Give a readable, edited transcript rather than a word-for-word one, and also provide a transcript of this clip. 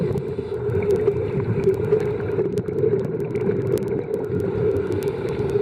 (no speech)